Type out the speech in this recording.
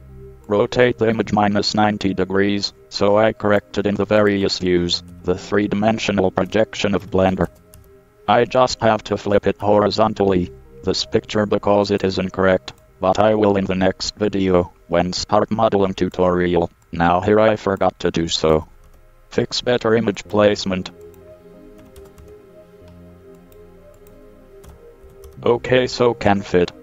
Rotate the image -90 degrees, so I corrected in the various views, the 3-dimensional projection of Blender. I just have to flip it horizontally, this picture, because it is incorrect, but I will in the next video, when start modeling tutorial. Now here I forgot to do so. Fix better image placement. Okay, so can fit.